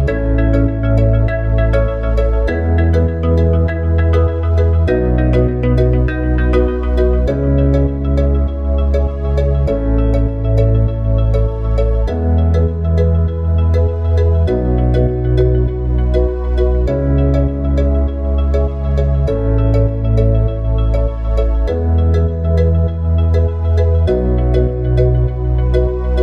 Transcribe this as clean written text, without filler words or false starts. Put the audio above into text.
(no speech)